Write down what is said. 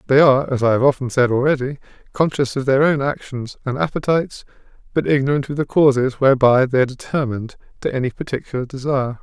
They are, as I have often said already, conscious of their own actions and appetites, but ignorant of the causes whereby they are determined to any particular desire.